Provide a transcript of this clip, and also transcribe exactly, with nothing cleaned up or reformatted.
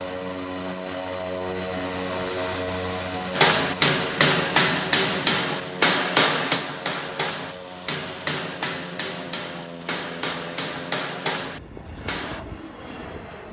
(no speech)